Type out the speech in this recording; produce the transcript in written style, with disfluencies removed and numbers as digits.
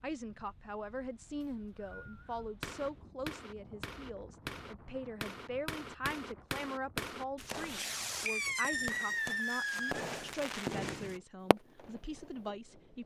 Eisenkopf, however, had seen him go and followed so closely at his heels that Peter had barely time to clamber up a tall tree, where Eisenkopf could not reach. Striking Van Cleary's home was a piece of advice he